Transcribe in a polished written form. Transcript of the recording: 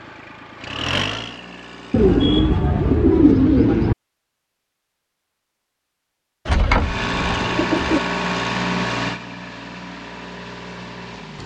(no speech)